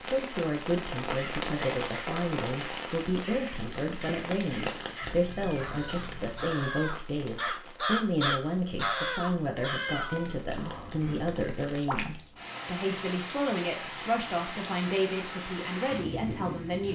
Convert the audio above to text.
Clothes who are good tempered because it is a fine day will be ill-tempered when it rains. Their selves are just the same both days. Only in the one case the fine weather has got into them, in the other the rain. The hastily swallowing it rushed off to find David, Pippi and Reddy and tell them the news.